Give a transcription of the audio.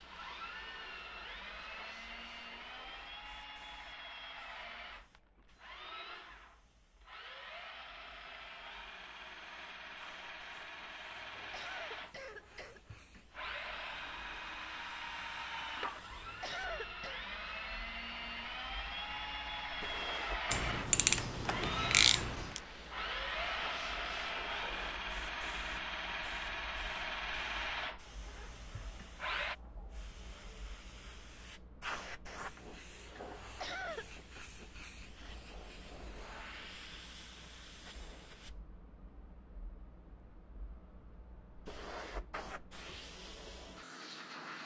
(no speech)